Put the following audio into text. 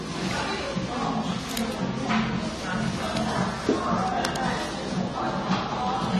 (no speech)